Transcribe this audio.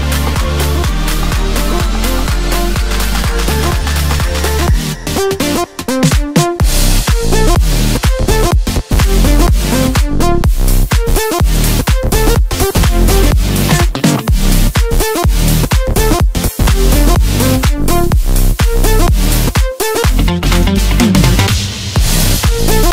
(no speech)